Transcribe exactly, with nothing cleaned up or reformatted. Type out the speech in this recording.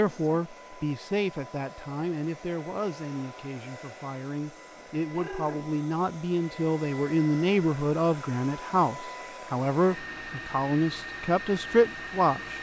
Therefore, be safe at that time, and if there was any occasion for firing, it would probably not be until they were in the neighborhood of Granite House. However, the colonists kept a strict watch